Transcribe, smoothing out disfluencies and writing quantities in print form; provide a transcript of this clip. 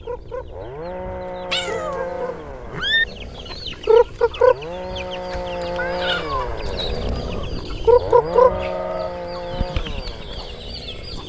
(no speech)